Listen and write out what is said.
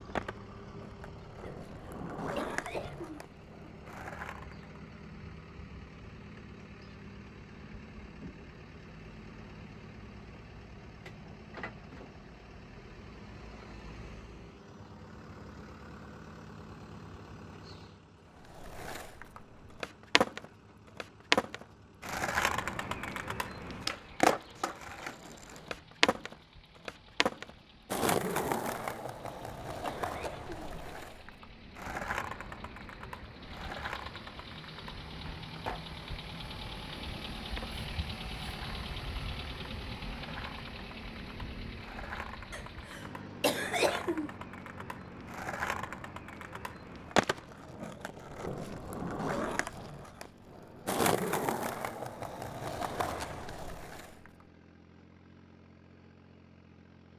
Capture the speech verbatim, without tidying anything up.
(no speech)